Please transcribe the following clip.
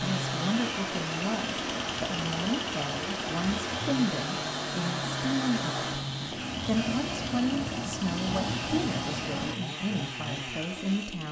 this wonderful thing was that when one fairy one's finger in the steaming oven, then at once one could smell what dinner was ready in any fireplace in the town.